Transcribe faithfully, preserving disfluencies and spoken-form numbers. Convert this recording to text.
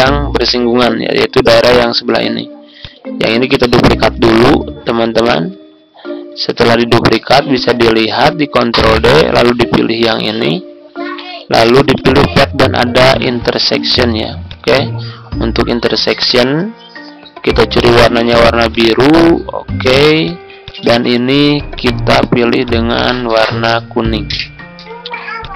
yang bersinggungan, yaitu daerah yang sebelah ini. Yang ini kita duplikat dulu teman-teman. Setelah diduplikat bisa dilihat di Ctrl D, lalu dipilih yang ini, lalu dipilih pad dan ada intersection ya. Oke, untuk intersection kita curi warnanya warna biru. Oke, dan ini kita pilih dengan warna kuning.